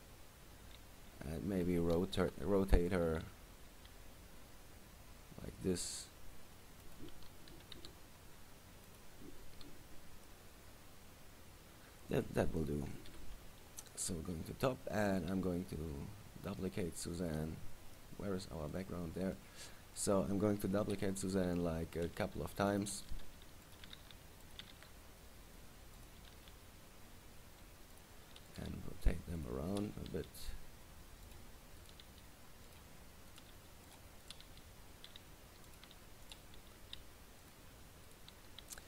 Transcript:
and maybe rotate her like this. That will do. So going to top, and I'm going to duplicate Suzanne. Where is our background? There. So I'm going to duplicate Suzanne like a couple of times. And rotate them around a bit.